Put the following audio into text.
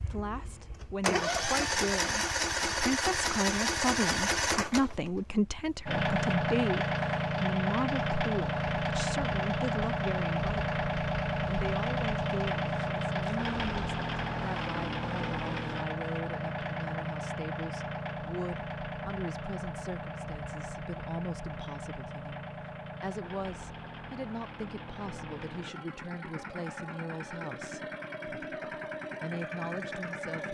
At last, when they were quite weary, Princess Carter saw that nothing would content her but to bathe in the marble pool, which certainly did look very inviting, and they all went gaily for as many minutes that ride along the road and up to the Manor House stables would, under his present circumstances, have been almost impossible to him. As it was, he did not think it possible that he should return to his place in Muriel's house, and he acknowledged to himself